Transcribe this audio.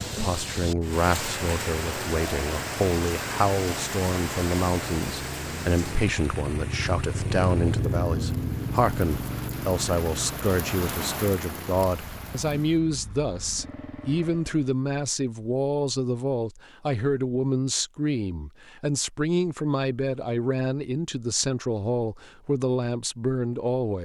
posturing raft snorter with waiting, a holy howl storm from the mountains, an impatient one that shouteth down into the valleys. Hearken, else I will scourge you with the scourge of God. As I mused thus, even through the massive walls of the vault, I heard a woman scream, and springing from my bed, I ran into the central hall where the lamps burned always.